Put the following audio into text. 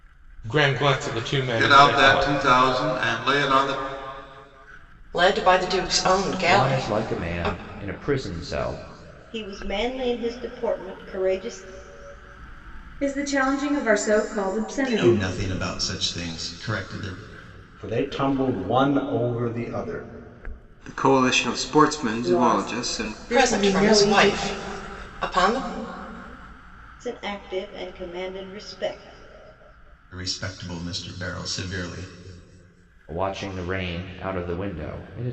Graham glanced at the two men. Get out that 2000 and lay it on the... Led by the Duke's own galley. Wise like a man in a prison cell. He was manly in his deportment, courageous... Is the challenging of our so-called obscenity. They know nothing about such things, corrected them. For they tumbled one over the other. The coalition of sportsmen, zoologists, and... Present from his wife. Upon them... ...and active and commanded respect. Respectable Mr. Barrow severely. Watching the rain out of the window.